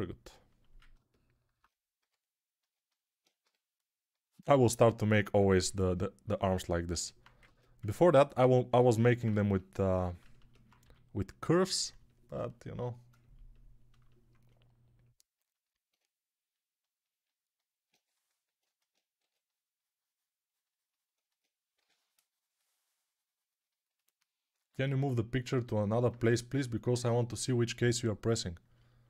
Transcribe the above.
Very good. I will start to make always the arms like this. Before that, I was making them with curves, but you know. Can you move the picture to another place, please? Because I want to see which case you are pressing.